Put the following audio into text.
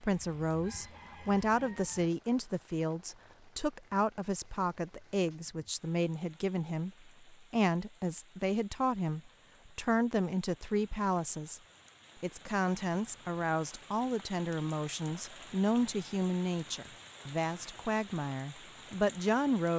Prince arose, went out of the city into the fields, took out of his pocket the eggs which the maiden had given him, and, as they had taught him, turned them into 3 palaces. Its contents aroused all the tender emotions known to human nature, vast quagmire. But John rose